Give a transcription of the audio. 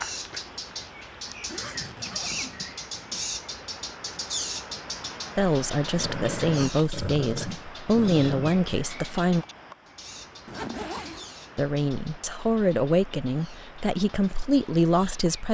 Bells are just the same both days, only in the one case the fine the rainy, horrid awakening that he completely lost his